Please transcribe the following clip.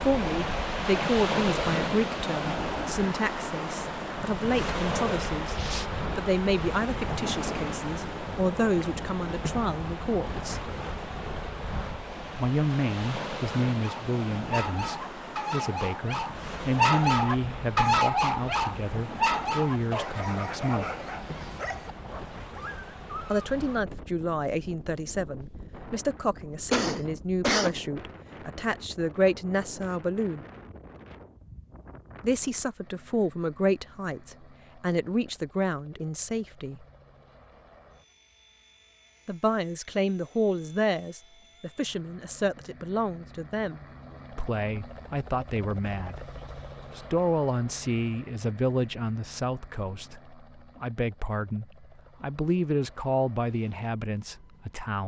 Formerly, they called these by a Greek term, syntaxes, but of late controversies, but they may be either fictitious cases, or those which come under trial in the courts. My young man, his name is William Evans, is a baker, and him and me have been walking out together 4 years coming next month. On the 29th of July, 1837, Mr. Cocking ascended in his new parachute, attached to the great Nassau balloon. This he suffered to fall from a great height, and it reached the ground in safety. The buyers claim the hall is theirs. The fishermen assert that it belongs to them. Play, I thought they were mad. Stowell-on-Sea is a village on the south coast. I beg pardon. I believe it is called by the inhabitants a town.